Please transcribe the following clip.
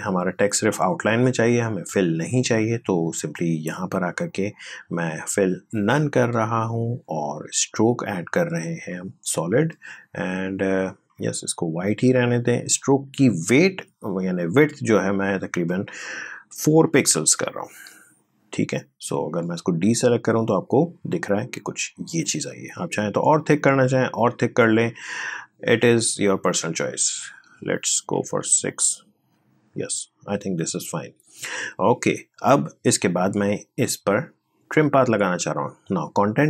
हमारा टेक्स्ट सिर्फ आउटलाइन में चाहिए, हमें फिल नहीं चाहिए, तो सिंपली यहाँ पर आकर के मैं फिल नन कर रहा हूँ और स्ट्रोक ऐड कर रहे हैं हम सॉलिड एंड यस इसको वाइट ही रहने दें। स्ट्रोक की वेट यानी विड्थ जो है मैं तकरीबन 4 पिक्सल्स कर रहा हूँ, ठीक है। सो अगर मैं इसको डी सेलेक्ट करूँ तो आपको दिख रहा है कि कुछ ये चीज़ आई है। आप चाहें तो और थिक करना चाहें और थिक कर लें, it is your personal choice. Let's go for 6, yes I think this is fine. Okay, अब इसके बाद मैं इस पर ट्रिम पाथ लगाना चाह रहा हूँ। Now content